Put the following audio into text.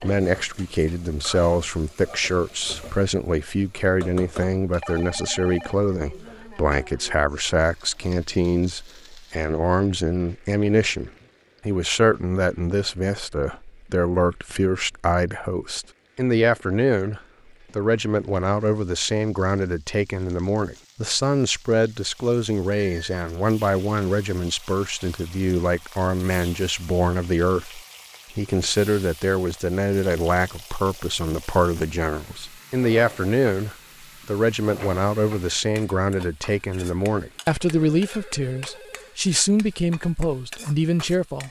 Men extricated themselves from thick shirts. Presently few carried anything but their necessary clothing, blankets, haversacks, canteens, and arms and ammunition. He was certain that in this vista there lurked fierce-eyed hosts. In the afternoon, the regiment went out over the same ground it had taken in the morning. The sun spread disclosing rays, and one by one regiments burst into view like armed men just born of the earth. He considered that there was denoted a lack of purpose on the part of the generals. In the afternoon, the regiment went out over the same ground it had taken in the morning. After the relief of tears, she soon became composed and even cheerful.